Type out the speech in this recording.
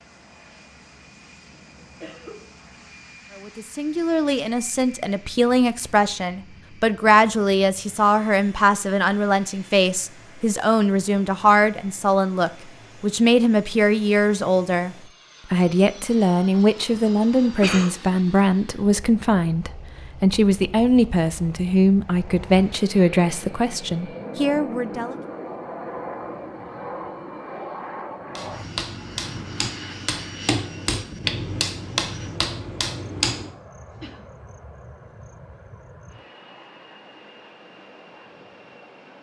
With a singularly innocent and appealing expression, but gradually, as he saw her impassive and unrelenting face, his own resumed a hard and sullen look, which made him appear years older. I had yet to learn in which of the London prisons Van Brandt was confined, and she was the only person to whom I could venture to address the question. Here were delicate...